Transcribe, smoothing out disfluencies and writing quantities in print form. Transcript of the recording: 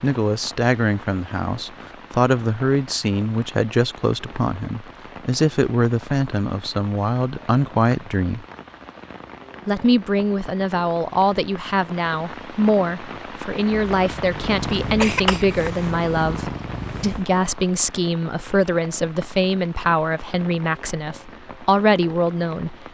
Nicholas, staggering from the house, thought of the hurried scene which had just closed upon him, as if it were the phantom of some wild, unquiet dream. "Let me bring with an avowal all that you have now, more, for in your life there can't be anything bigger than my love." Gasping scheme, a furtherance of the fame and power of Henry Maxineff, already world known,